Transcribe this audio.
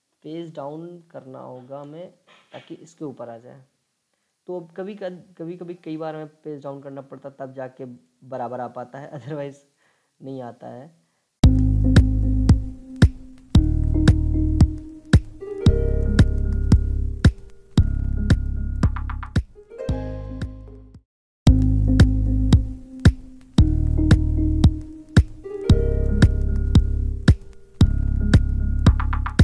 Page down करना होगा हमें ताकि इसके ऊपर आ जाए। तो अब कई बार हमें पेज डाउन करना पड़ता तब जाके बराबर आ पाता है, अदरवाइज़ नहीं आता है।